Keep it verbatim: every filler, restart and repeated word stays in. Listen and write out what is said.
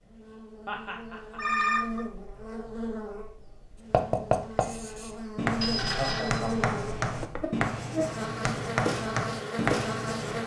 (no speech)